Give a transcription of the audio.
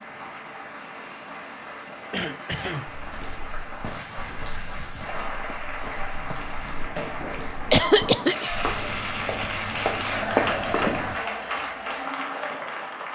(no speech)